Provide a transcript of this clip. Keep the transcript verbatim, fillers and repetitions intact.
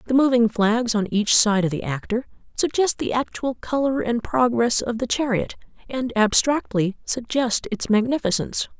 The moving flags on each side of the actor suggest the actual color and progress of the chariot, and abstractly suggest its magnificence.